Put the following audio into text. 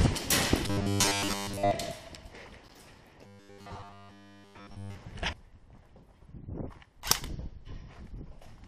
(no speech)